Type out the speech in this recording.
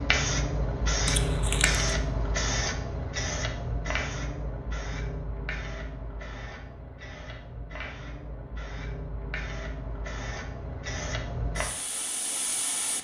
(no speech)